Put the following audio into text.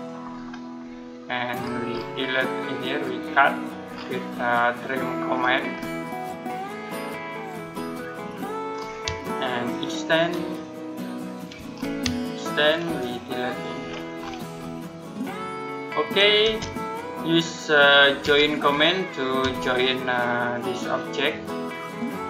and we delete in here, we cut with trim command and extend we delete in here. Okay, use join command to join this object.